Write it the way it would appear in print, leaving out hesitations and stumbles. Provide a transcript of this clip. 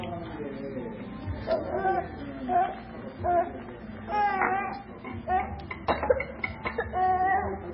(no speech)